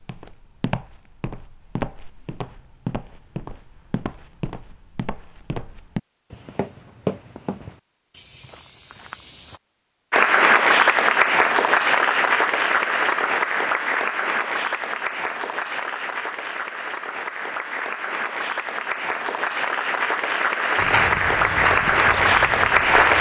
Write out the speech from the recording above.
(no speech)